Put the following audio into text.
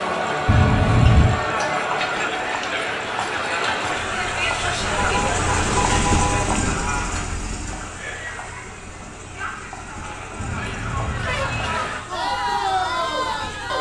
(no speech)